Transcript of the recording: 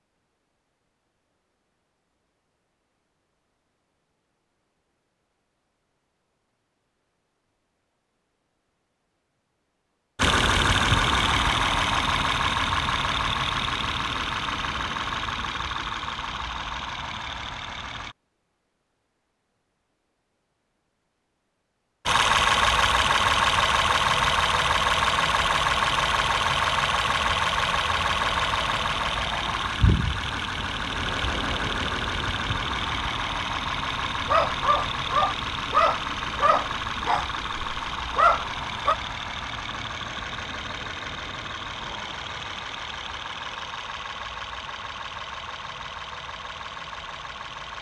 (no speech)